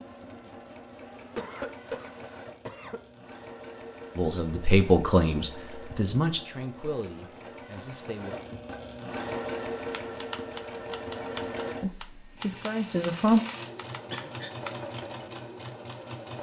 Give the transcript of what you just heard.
of the papal claims with as much tranquility as if they were disguised as a pump.